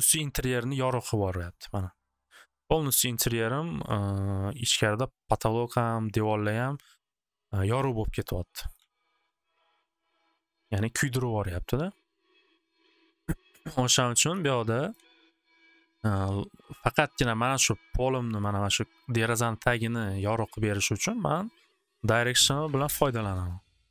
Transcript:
Polностью interyerini yorug' qilib yuboryapti. Mana. Polностью interyerim ichkarida patolog ham, devorlar ham yorug' bo'lib ketyapti. Ya'ni kuydirib yuboryapti-da. O'shaning uchun bu yerda faqatgina mana shu polimni, mana shu derazani tagini yorug' qilib berish uchun men directional bilan foydalanaman.